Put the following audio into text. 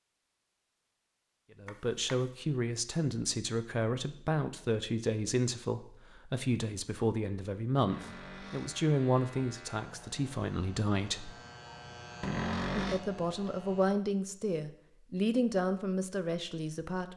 but show a curious tendency to recur at about 30 days interval, a few days before the end of every month. It was during one of these attacks that he finally died. At the bottom of a winding stair leading down from Mr. Rashleigh's apartment.